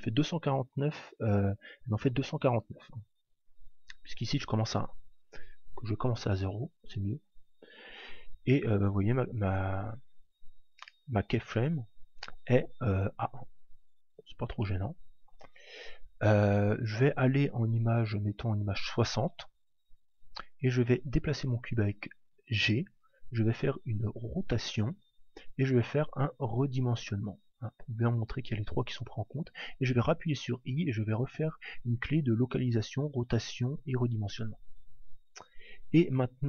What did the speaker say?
fait 249, elle en fait 249. Puisqu'ici je commence à 0, c'est mieux. Et vous voyez ma keyframe est à 1. C'est pas trop gênant. Je vais aller en image, mettons en image 60, et je vais déplacer mon cube avec G, je vais faire une rotation, et je vais faire un redimensionnement, pour bien montrer qu'il y a les trois qui sont pris en compte, et je vais rappuyer sur I, et je vais refaire une clé de localisation, rotation et redimensionnement. Et maintenant,